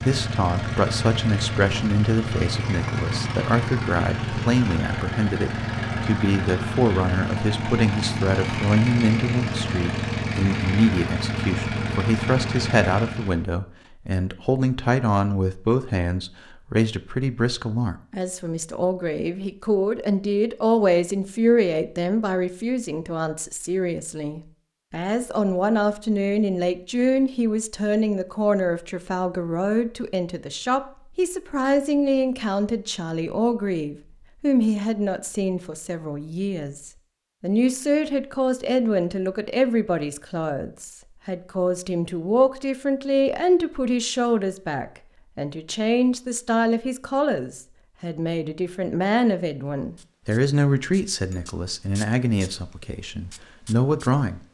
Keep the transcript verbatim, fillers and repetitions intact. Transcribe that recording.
This talk brought such an expression into the face of Nicholas that Arthur Gride plainly apprehended it to be the forerunner of his putting his threat of throwing him into the street in immediate execution, for he thrust his head out of the window, and, holding tight on with both hands, raised a pretty brisk alarm. As for Mister Orgreave, he could and did always infuriate them by refusing to answer seriously. As on one afternoon in late June he was turning the corner of Trafalgar Road to enter the shop, he surprisingly encountered Charlie Orgreave, whom he had not seen for several years. The new suit had caused Edwin to look at everybody's clothes, had caused him to walk differently and to put his shoulders back, and to change the style of his collars, had made a different man of Edwin. "There is no retreat," said Nicholas, in an agony of supplication, "no withdrawing.